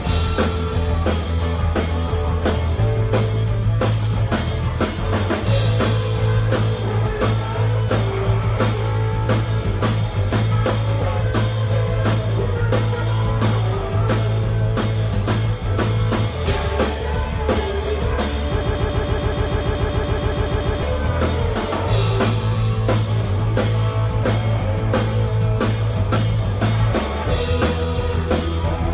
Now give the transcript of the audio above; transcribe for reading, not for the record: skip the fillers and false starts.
(no speech)